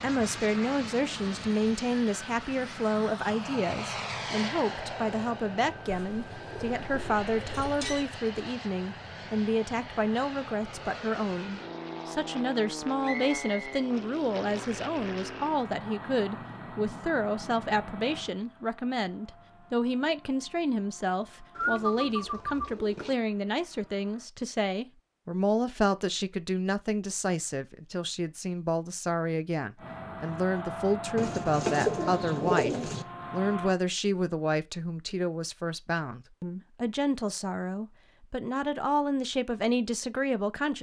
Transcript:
Emma spared no exertions to maintain this happier flow of ideas, and hoped, by the help of backgammon, to get her father tolerably through the evening, and be attacked by no regrets but her own. Such another small basin of thin gruel as his own was all that he could, with thorough self-approbation, recommend, though he might constrain himself, while the ladies were comfortably clearing the nicer things, to say, Romola felt that she could do nothing decisive until she had seen Baldassare again, and learned the full truth about that other wife, learned whether she were the wife to whom Tito was first bound. A gentle sorrow, but not at all in the shape of any disagreeable conscience.